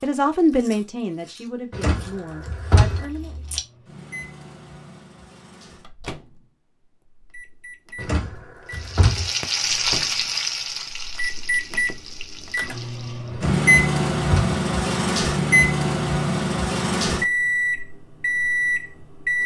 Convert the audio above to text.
It has often been maintained that she would appear more by permanent.